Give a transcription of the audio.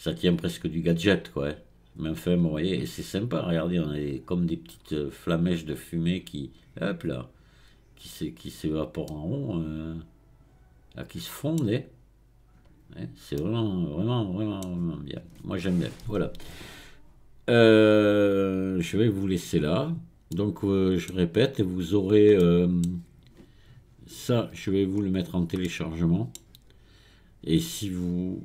Ça tient presque du gadget, quoi. Mais enfin, vous voyez, c'est sympa, regardez, on a comme des petites flamèches de fumée qui, hop là, qui s'évaporent en haut, là, qui se fondent, hein. Ouais, c'est vraiment bien. Moi, j'aime bien, voilà. Je vais vous laisser là. Donc, je répète, vous aurez ça, je vais vous le mettre en téléchargement. Et si vous